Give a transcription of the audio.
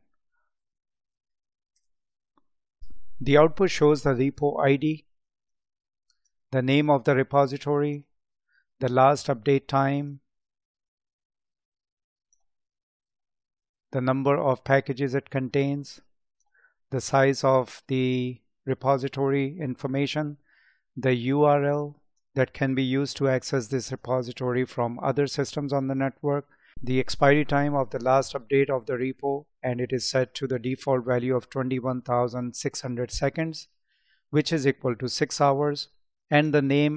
The output shows the repo ID, the name of the repository, the last update time, the number of packages it contains, the size of the repository information, the URL that can be used to access this repository from other systems on the network, the expiry time of the last update of the repo, and it is set to the default value of 21,600 seconds, which is equal to 6 hours, and the name